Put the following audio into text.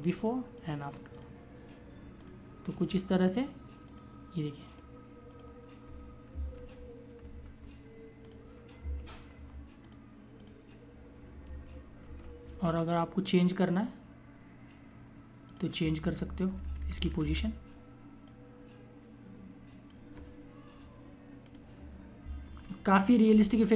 Before and after. तो कुछ इस तरह से ये देखिए, और अगर आपको चेंज करना है तो चेंज कर सकते हो इसकी पोजीशन। काफ़ी रियलिस्टिक इफेक्ट